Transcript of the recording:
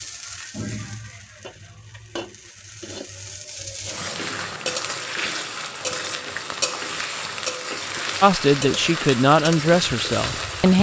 Exhausted that she could not undress herself.